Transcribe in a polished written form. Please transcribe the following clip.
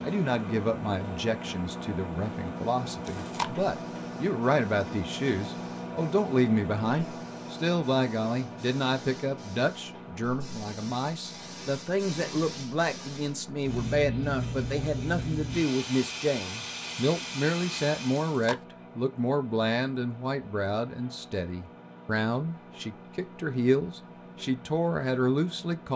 I do not give up my objections to the roughing philosophy, but you were right about these shoes. Oh, don't leave me behind. Still, by golly, didn't I pick up Dutch, German, like a mice? The things that looked black against me were bad enough, but they had nothing to do with Miss Jane. Milt merely sat more erect, looked more bland and white-browed and steady. Round, she kicked her heels, she tore at her loosely